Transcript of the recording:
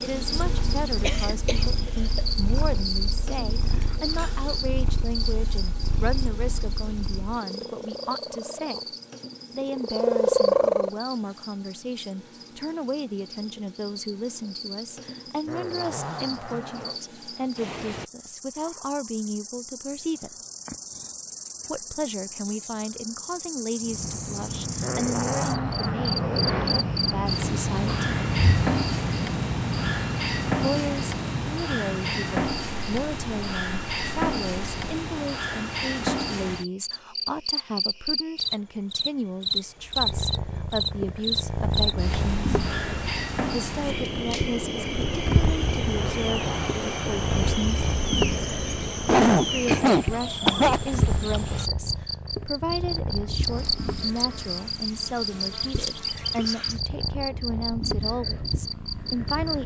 It is much better to cause people to think more than we say, and not outrage language and run the risk of going beyond what we ought to say. They embarrass and overwhelm our conversation, turn away the attention of those who listen to us, and render us importunate and ridiculous without our being able to perceive it. What pleasure can we find in causing ladies to blush and inheriting the name of bad society? Lawyers, literary people, military men, travelers, invalids, and aged ladies ought to have a prudent and continual distrust of the abuse of digressions. This delicate politeness is particularly to be observed toward old persons. No degree of digression is the parenthesis, provided it is short, natural, and seldom repeated, and that you take care to announce it always. And finally,